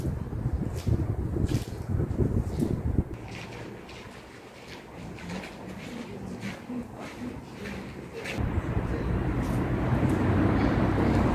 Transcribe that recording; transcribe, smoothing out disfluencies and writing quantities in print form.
(no speech)